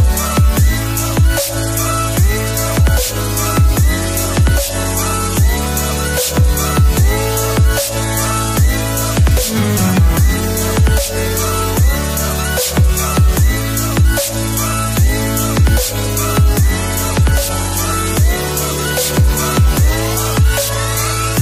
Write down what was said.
(no speech)